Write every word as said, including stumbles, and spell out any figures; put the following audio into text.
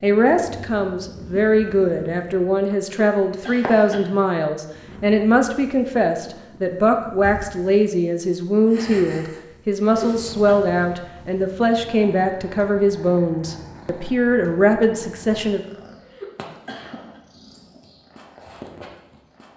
A rest comes very good after one has traveled three thousand miles, and it must be confessed that Buck waxed lazy as his wounds healed, his muscles swelled out, and the flesh came back to cover his bones. Appeared a rapid succession of